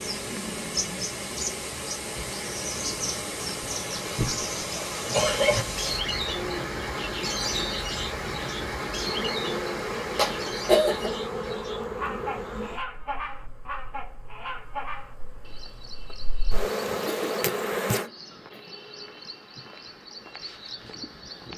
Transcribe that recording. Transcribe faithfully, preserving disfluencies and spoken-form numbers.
(no speech)